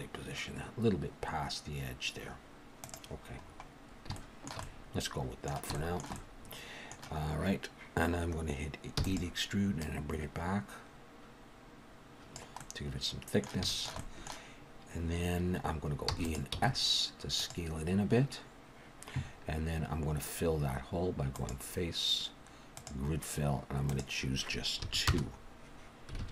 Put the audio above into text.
position a little bit past the edge there. Okay, let's go with that for now. All right, and I'm going to hit Eat Extrude and I bring it back to give it some thickness. And then I'm going to go E and S to scale it in a bit. And then I'm going to fill that hole by going Face, Grid Fill, and I'm going to choose just 2.